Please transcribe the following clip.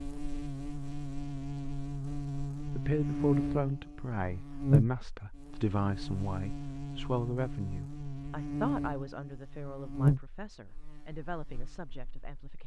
Appear before the throne to pray, O Master, to devise some way to swell the revenue. I thought I was under the ferule of my professor and developing a subject of amplification.